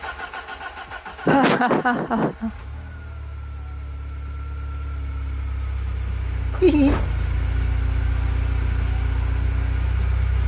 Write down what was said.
(no speech)